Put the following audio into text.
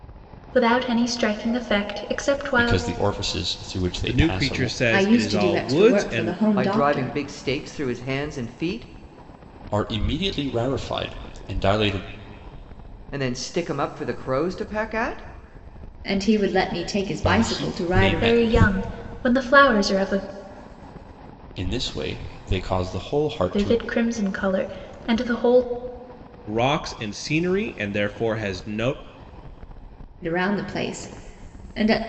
Without any striking effect, except while... Because the orifices through which they pass... The new creature says it is all woods and... By driving big stakes through his hands and feet? Are immediately rarefied and dilated. And then stick him up for the crows to peck at? And he would let me take his bicycle to ride very young, when the flowers are of a... In this way, they cause the whole heart vivid crimson color, and the whole... Rocks and scenery, and therefore has no... around the place, and